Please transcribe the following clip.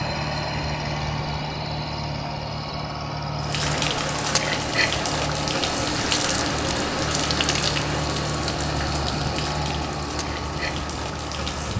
(no speech)